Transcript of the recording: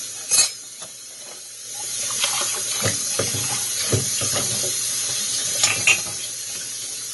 (no speech)